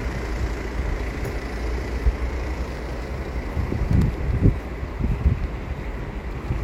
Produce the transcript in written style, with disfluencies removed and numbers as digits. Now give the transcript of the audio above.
(no speech)